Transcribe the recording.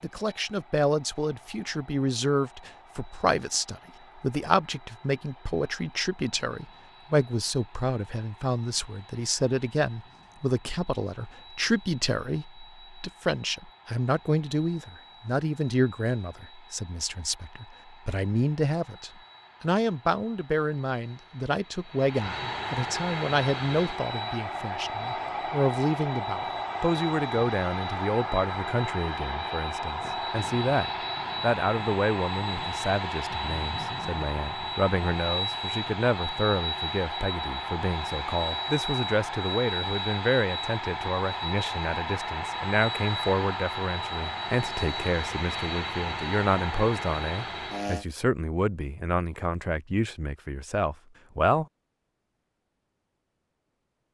The collection of ballads will in future be reserved for private study, with the object of making poetry tributary. Wegg was so proud of having found this word that he said it again, with a capital letter, tributary to friendship. I'm not going to do either, not even to your grandmother, said Mr. Inspector, but I mean to have it. And I am bound to bear in mind that I took Wegg on at a time when I had no thought of being fashionable, or of leaving the Bower. Suppose you were to go down into the old part of the country again, for instance, and see that out-of-the-way woman with the savagest of names, said my aunt, rubbing her nose, for she could never thoroughly forgive Peggotty for being so called. This was addressed to the waiter, who had been very attentive to our recognition at a distance, and now came forward deferentially. And to take care, said Mr. Woodfield, that you're not imposed on, eh? As you certainly would be, and on any contract you should make for yourself. Well,